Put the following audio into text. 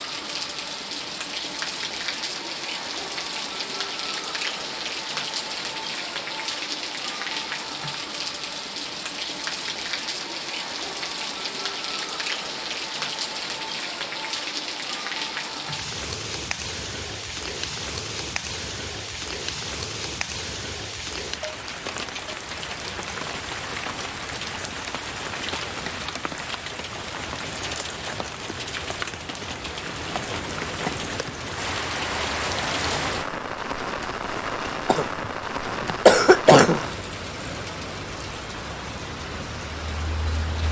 (no speech)